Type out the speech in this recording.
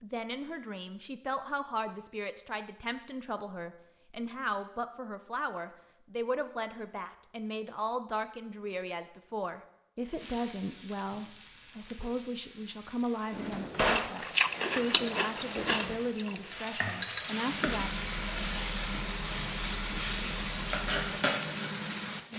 Then in her dream she felt how hard the spirits tried to tempt and trouble her, and how, but for her flower, they would have led her back, and made all dark and dreary as before. If it doesn't, well, I suppose we shall come alive again at sunset, so as we have acted with nobility and discretion, and after that...